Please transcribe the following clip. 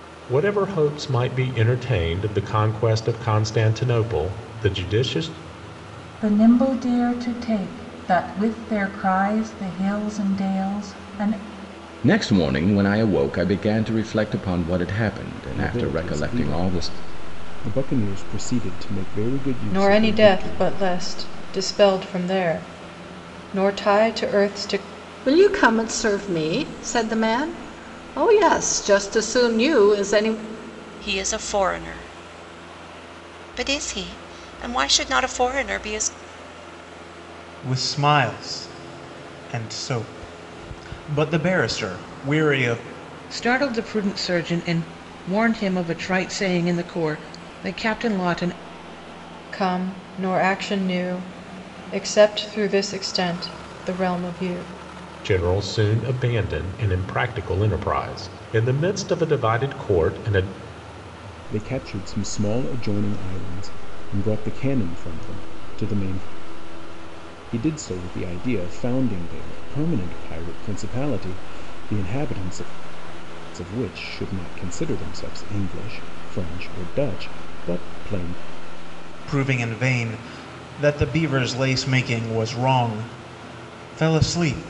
Whatever hopes might be entertained of the conquest of Constantinople, the nimble dare to take, that with their cries the hills and dales and... Next morning, when I awoke, I began to reflect upon what had happened, and after recollecting all this... The buccaneers proceeded to make very good use nor any death but lest, dispelled from there, nor tie to earth's... Will you come and serve me? Said the man. Oh yes, just as soon you as any... He is a foreigner. But is he? And why should not a foreigner be as... With smiles and soap. But the barrister, weary of... startled the prudent surgeon and warned him of a trite saying in the court that Captain Lawton... Come, nor action new, except through this extent, the realm of you. General soon abandoned an impractical enterprise. In the midst of a divided court they captured some small adjoining islands and brought the cannon from them to the main. He did so with the idea of founding there a permanent pirate principality, the inhabitants of which should not consider themselves English, French, or Dutch, but plain. Proving in vain that the beaver's lace-making was wrong, fell asleep